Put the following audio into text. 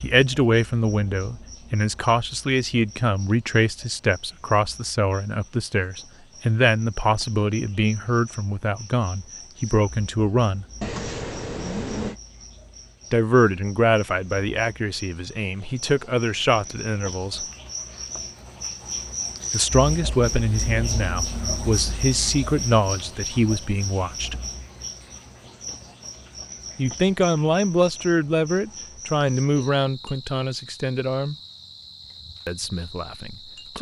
He edged away from the window, and as cautiously as he had come, retraced his steps across the cellar and up the stairs, and then, the possibility of being heard from without gone, he broke into a run. Diverted and gratified by the accuracy of his aim, he took other shots at intervals. The strongest weapon in his hands now was his secret knowledge that he was being watched. "You think I'm lying?" blustered Leverett, trying to move round Quintana's extended arm. Said Smith, laughing.